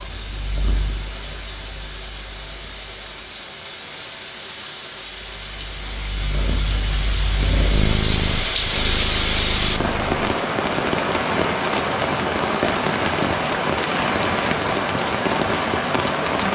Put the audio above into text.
(no speech)